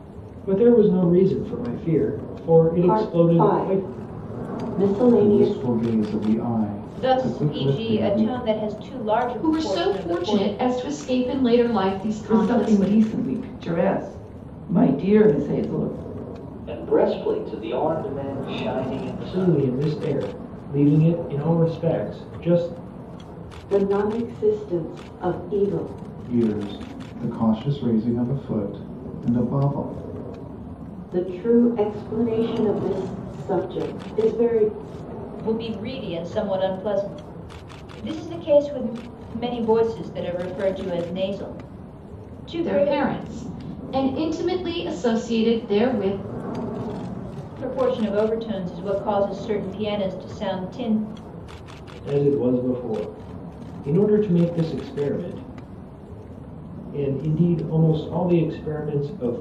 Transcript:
But there was no reason for my fear, for it exploded quite... Miscellaneous gaze of the eye. Thus, e.g., a tone that has too large a proportion. Who were so fortunate as to escape in later life these conflicts. Something decently picturesque. My dear Miss Hazel. And breastplates of the armed men shining in the sun. Truly in this air, leaving it, in all respects, just... the non-existence of evil. Ears, the cautious raising of a foot, and above all, the true explanation of this subject is will be greedy and somewhat unpleasant. This is the case with many voices that are referred to as nasal. To their parents, and intimately associated therewith. Proportion of overtones is what causes certain pianos to sound tin. As it was before. In order to make this experiment, and indeed almost all the experiments of